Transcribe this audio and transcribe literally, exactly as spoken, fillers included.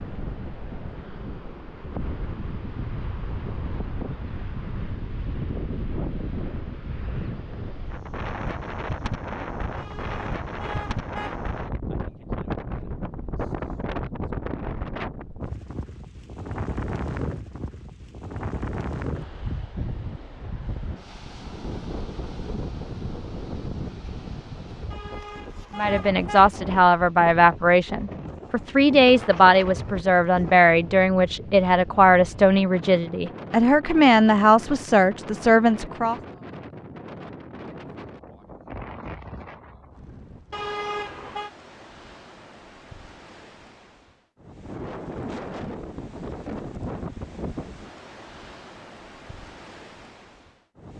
Might have been exhausted, however, by evaporation. For three days the body was preserved unburied, during which it had acquired a stony rigidity. At her command the house was searched, the servants crossed.